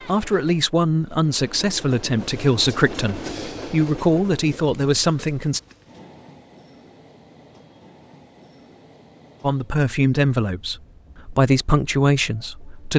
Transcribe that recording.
After at least one unsuccessful attempt to kill Sir Crichton, you recall that he thought there was something on the perfumed envelopes. By these punctuations,